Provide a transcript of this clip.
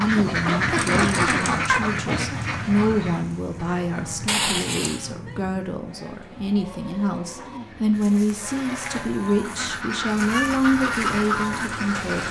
Money will not flow into our churches. No one will buy our scapularies or girdles or anything else. And when we cease to be rich, we shall no longer be able to control